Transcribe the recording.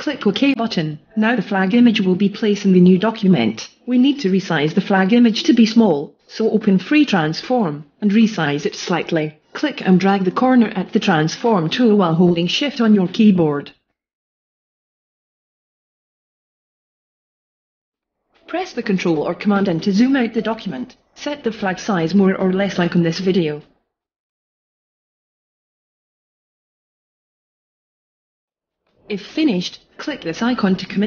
Click OK button. Now the flag image will be placed in the new document. We need to resize the flag image to be small, so open Free Transform, and resize it slightly. Click and drag the corner at the Transform tool while holding Shift on your keyboard. Press the Ctrl or Command N to zoom out the document. Set the flag size more or less like on this video. If finished, click this icon to commit.